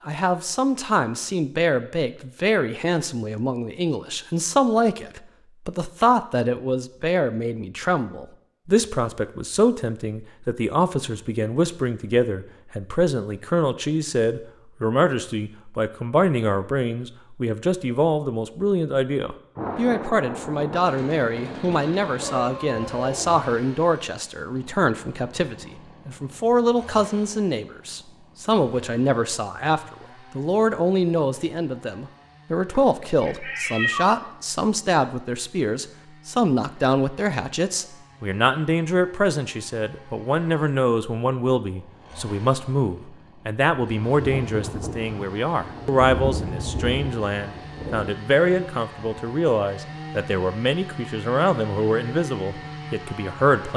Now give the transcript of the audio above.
I have sometimes seen bear baked very handsomely among the English, and some like it, but the thought that it was bear made me tremble. This prospect was so tempting that the officers began whispering together, and presently Colonel Cheese said, "Your Majesty, by combining our brains, we have just evolved the most brilliant idea." Here I parted from my daughter Mary, whom I never saw again until I saw her in Dorchester, returned from captivity, and from 4 little cousins and neighbors, some of which I never saw afterward. The Lord only knows the end of them. There were 12 killed, some shot, some stabbed with their spears, some knocked down with their hatchets. "We are not in danger at present," she said, "but one never knows when one will be, so we must move, and that will be more dangerous than staying where we are." Arrivals in this strange land found it very uncomfortable to realize that there were many creatures around them who were invisible, yet could be heard